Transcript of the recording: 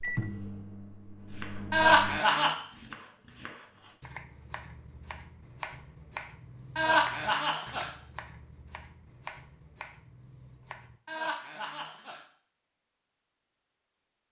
(no speech)